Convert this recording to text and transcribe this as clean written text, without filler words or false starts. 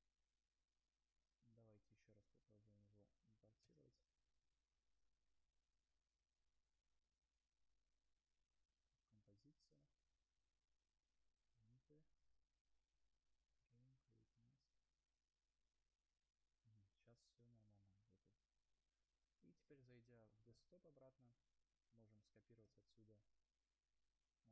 Давайте еще раз попробуем его импортировать. Композиция. Внутрь. Game, create mask. Сейчас все нормально работает. И теперь, зайдя в десктоп обратно, можем скопировать отсюда